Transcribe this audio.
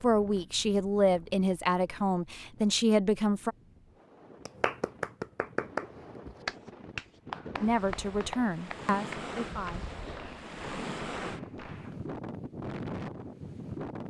For a week, she had lived in his attic home. Then she had become never to return. As if I